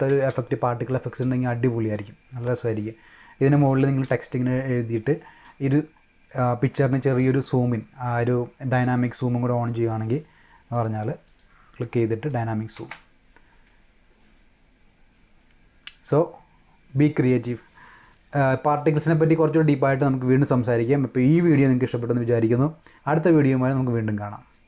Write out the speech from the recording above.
അടുത്തൊരു effect particle effects ഉണ്ടെങ്കിൽ അടിപൊളിയായിരിക്കും, നല്ല രസമായിരിക്കും. ഇതിന് മുകളിൽ നിങ്ങൾ ടെക്സ്റ്റിങ്ങിന് എഴുതിയിട്ട് ഒരു പിക്ചറിന് ചെറിയൊരു സൂമിൻ, ആ ഒരു ഡൈനാമിക് സൂമും കൂടെ ഓൺ ചെയ്യുകയാണെങ്കിൽ പറഞ്ഞാൽ ക്ലിക്ക് ചെയ്തിട്ട് dynamic zoom. So B creative. പാർട്ടിക്കിൾസിനെ പറ്റി കുറച്ചുകൂടി ഡീപ്പായിട്ട് നമുക്ക് വീണ്ടും സംസാരിക്കാം. അപ്പോൾ ഈ വീഡിയോ നിങ്ങൾക്ക് ഇഷ്ടപ്പെട്ടെന്ന് വിചാരിക്കുന്നു. അടുത്ത വീഡിയോയുമായി നമുക്ക് വീണ്ടും കാണാം.